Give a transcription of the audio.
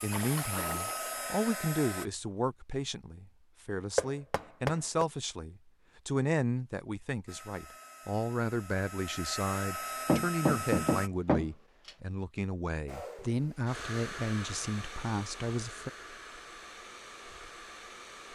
In the meantime, all we can do is to work patiently, fearlessly, and unselfishly to an end that we think is right. All rather badly, she sighed, turning her head languidly and looking away. Then, after that danger seemed past, I was afraid.